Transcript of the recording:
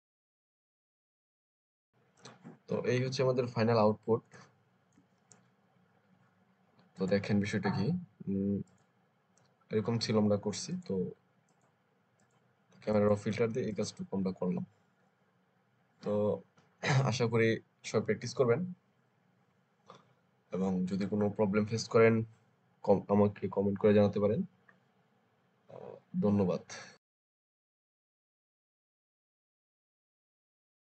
তো এই হচ্ছে আমাদের ফাইনাল আউটপুট। তো দেখেন বিষয়টা কি, এরকম ছিল, আমরা করছি। তো ক্যামেরা ফিল্টার দিয়ে এই কাজটুকু আমরা করলাম। তো আশা করি সবাই প্র্যাকটিস করবেন, এবং যদি কোনো প্রবলেম ফেস করেন আমাকে কমেন্ট করে জানাতে পারেন। ধন্যবাদ।